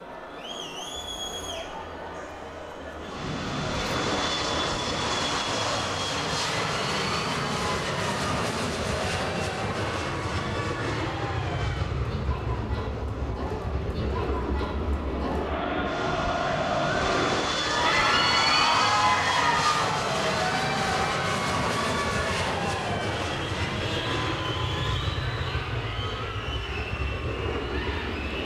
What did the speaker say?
(no speech)